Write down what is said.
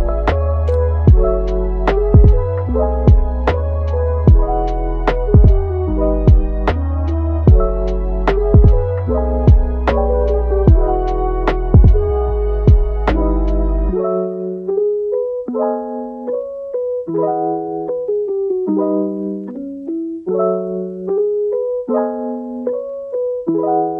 (no speech)